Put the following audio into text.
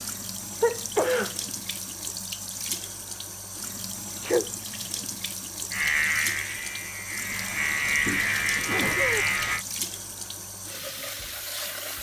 (no speech)